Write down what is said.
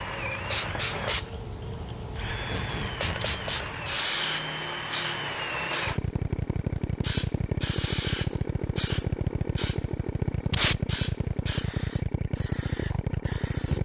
(no speech)